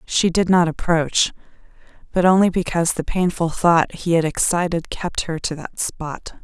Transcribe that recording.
She did not approach, but only because the painful thought he had excited kept her to that spot.